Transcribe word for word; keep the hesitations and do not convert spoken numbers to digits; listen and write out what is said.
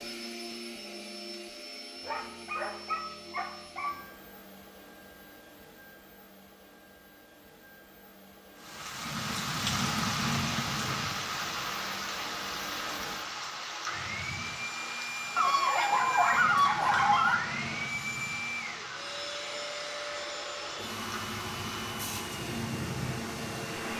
(no speech)